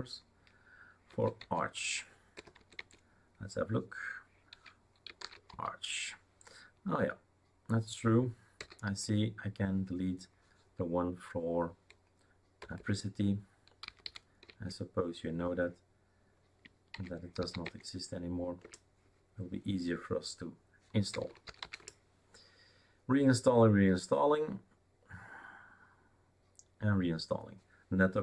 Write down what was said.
for arch. Let's have a look. Arch. Oh yeah, that's true. I see I can delete the one floor apricity. I suppose you know that it does not exist anymore. It will be easier for us to install. Reinstalling, and reinstalling.